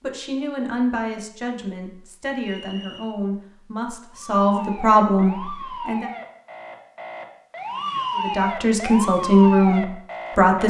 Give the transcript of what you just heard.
but she knew an unbiased judgment, steadier than her own, must solve the problem, and that the doctor's consulting room brought this